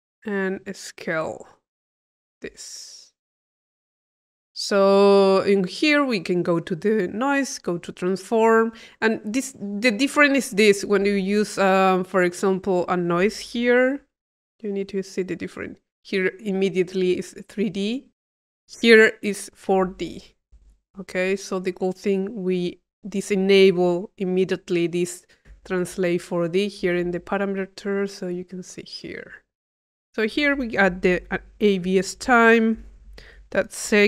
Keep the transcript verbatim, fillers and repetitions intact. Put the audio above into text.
and scale this. So in here we can go to the noise, go to transform, and this the difference is this: when you use, um, for example, a noise here, you need to see the difference. Here immediately is three D, here is four D. Okay, so the cool thing, we disenable immediately this translate four D here in the parameter, so you can see here. So here we add the uh, A B S time, that's six.